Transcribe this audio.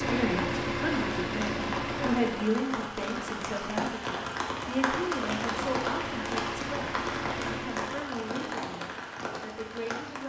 Hundreds of men who had dealings with banks in South Africa, the Athenians had so often taken to them, and had firmly linked with them, that the greater the